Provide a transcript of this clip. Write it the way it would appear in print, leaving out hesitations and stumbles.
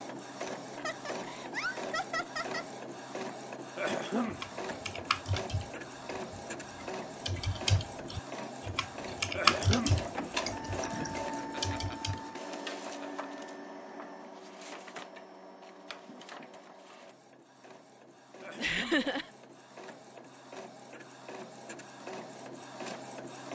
(no speech)